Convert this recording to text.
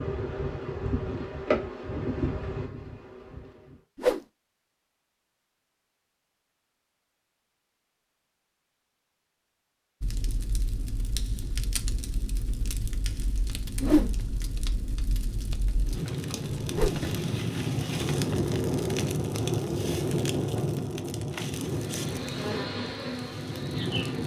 (no speech)